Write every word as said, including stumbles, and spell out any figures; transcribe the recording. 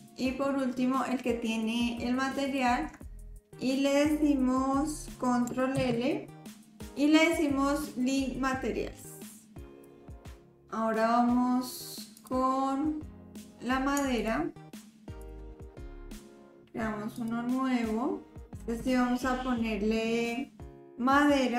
Y por último el que tiene el material y le decimos control L y le decimos link materials. Ahora vamos con la madera, creamos uno nuevo. Este sí vamos a ponerle madera